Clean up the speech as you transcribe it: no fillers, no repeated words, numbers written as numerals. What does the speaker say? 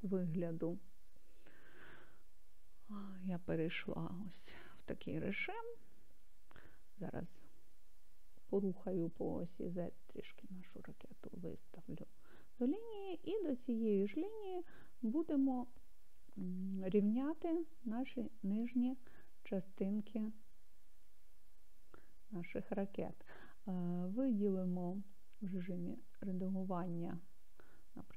вигляду. Я перейшла ось в такий режим. Зараз порухаю по осі Z, трішки нашу ракету виставлю до лінії, і до цієї ж лінії будемо рівняти наші нижні частинки наших ракет. Виділимо в режимі редагування, наприклад,